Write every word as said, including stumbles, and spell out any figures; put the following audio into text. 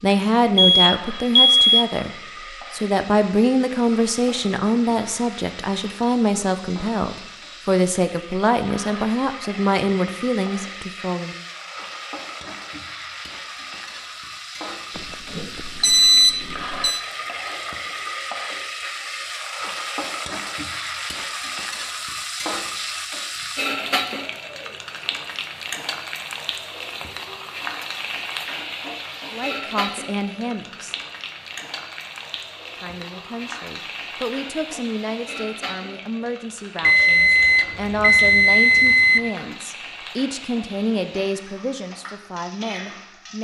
They had no doubt put their heads together, so that by bringing the conversation on that subject I should find myself compelled, for the sake of politeness and perhaps of my inward feelings, to follow. Light cots and hammocks. Time in the country, but we took some United States Army emergency rations and also ninety cans, each containing a day's provisions for five men,